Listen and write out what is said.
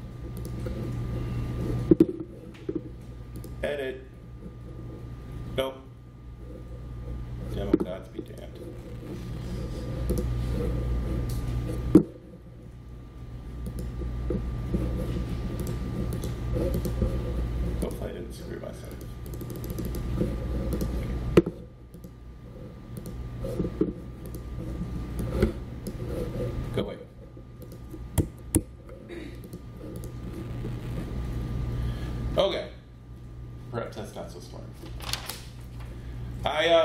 Edit. Nope. Democrats be damned. Hopefully I didn't screw myself. Go away. Okay. Perhaps that's not so smart.